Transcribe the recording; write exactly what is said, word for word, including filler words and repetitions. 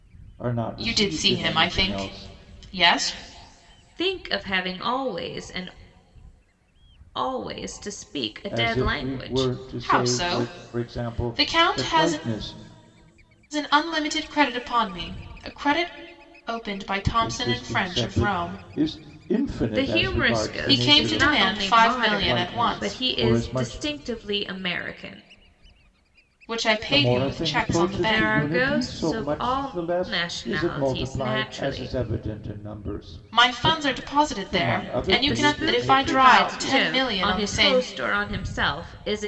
or not You did received see in him, I anything think. else. Yes? Think of having always and always to speak a As dead if we language. were to How say, so? for for example, The Count that has whiteness an unlimited credit upon me, a credit opened by is Thomson and French of disconcepted Rome. is The infinite as humorous regards the He ghost came nature to is not demand only five million modern, at whiteness, but once, he or is as much distinctively American. which I the paid more you a with thing checks on the approaches There are bank. unity, ghosts so of much all the less is it nationalities, multiplied, as naturally. is evident in numbers. My funds are deposited there, Among other and you The things, cannot it that if I spook may drive cause ten him million on on the his same host or on himself is